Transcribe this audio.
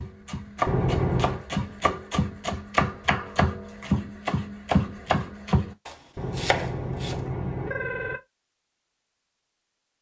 (no speech)